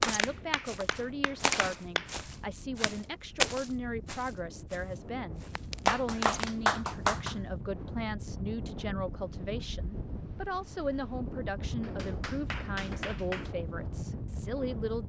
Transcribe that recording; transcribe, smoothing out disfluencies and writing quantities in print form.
When I look back over 30 years of gardening, I see what an extraordinary progress there has been, not only in the introduction of good plants new to general cultivation, but also in the home production of improved kinds of old favorites. Silly little